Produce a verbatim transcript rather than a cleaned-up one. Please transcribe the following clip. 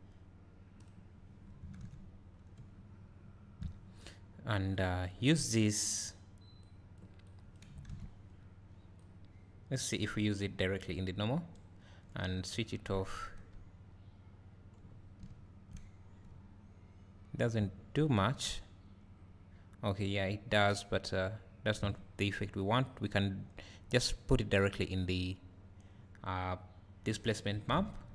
and uh, use this. Let's see if we use it directly in the normal and switch it off. Doesn't do much. Okay, yeah, it does, but uh, that's not the effect we want. We can just put it directly in the uh, displacement map